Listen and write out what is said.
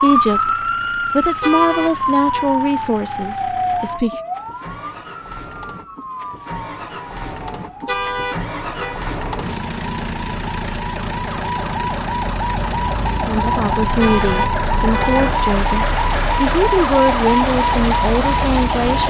Egypt, with its marvelous natural resources, its opportunity, includes Joseph. The Hebrew word rendered in the older translation